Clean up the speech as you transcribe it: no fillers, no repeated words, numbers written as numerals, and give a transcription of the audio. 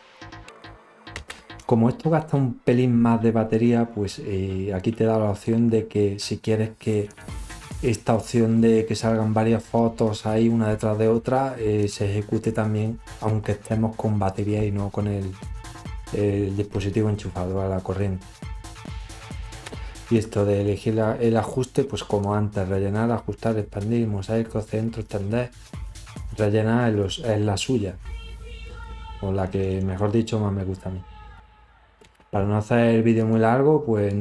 Como esto gasta un pelín más de batería, pues aquí te da la opción de que si quieres que esta opción de que salgan varias fotos ahí una detrás de otra se ejecute también aunque estemos con batería y no con el dispositivo enchufado a la corriente. Y esto de elegir el ajuste, pues como antes, rellenar, ajustar, expandir, mosaico, centro, extender, rellenar es la suya, o la que mejor dicho más me gusta a mí. Para no hacer el vídeo muy largo, pues